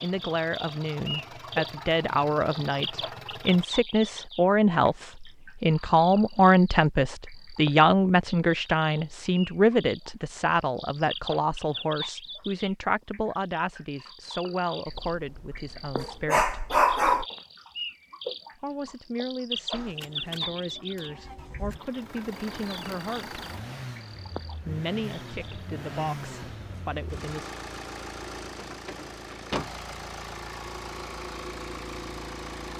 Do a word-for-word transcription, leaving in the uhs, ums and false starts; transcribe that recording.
in the glare of noon, at the dead hour of night, in sickness or in health, in calm or in tempest, the young Metzengerstein seemed riveted to the saddle of that colossal horse, whose intractable audacities so well accorded with his own spirit. Or was it merely the singing in Pandora's ears, or could it be the beating of her heart? Many a kick did the box, but it was in his...